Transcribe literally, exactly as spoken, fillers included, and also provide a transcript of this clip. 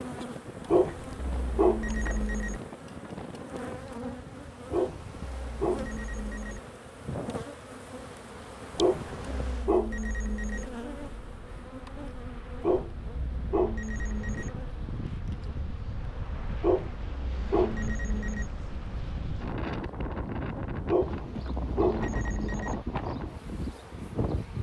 (no speech)